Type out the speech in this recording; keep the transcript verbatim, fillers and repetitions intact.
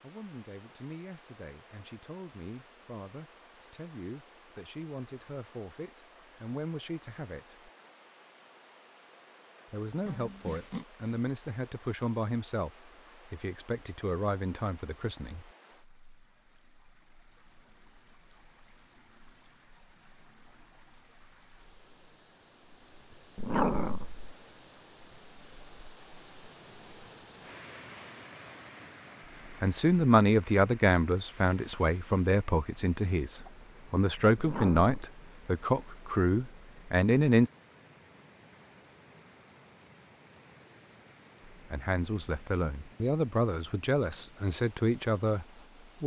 A woman gave it to me yesterday, and she told me, Father, to tell you that she wanted her forfeit, and when was she to have it? There was no help for it, and the minister had to push on by himself, if he expected to arrive in time for the christening. And soon the money of the other gamblers found its way from their pockets into his. On the stroke of midnight, the cock crew, and in an instant, and Hans was left alone. The other brothers were jealous, and said to each other,